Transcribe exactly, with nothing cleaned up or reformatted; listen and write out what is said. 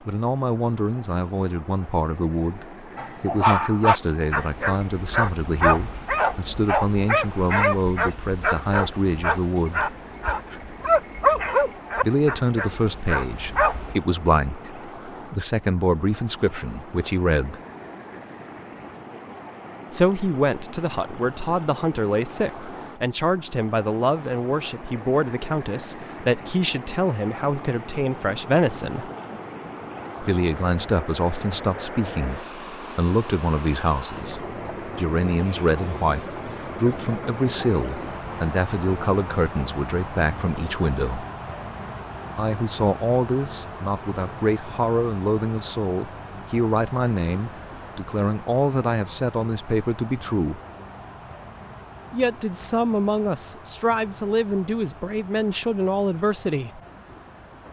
But in all my wanderings I avoided one part of the wood. It was not till yesterday that I climbed to the summit of the hill and stood upon the ancient Roman road that threads the highest ridge of the wood. Billy turned to the first page. It was blank. The second bore a brief inscription, which he read. So he went to the hut where Todd the hunter lay sick, and charged him by the love and worship he bore to the Countess, that he should tell him how he could obtain fresh venison. Billy glanced up as Austin stopped speaking, and looked at one of these houses. Geraniums red and white drooped from every sill, and daffodil-colored curtains were draped back from each window. I who saw all this, not without great horror and loathing of soul, here write my name, declaring all that I have said on this paper to be true. Yet did some among us strive to live and do as brave men should in all adversity.